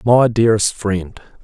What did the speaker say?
My dearest friend,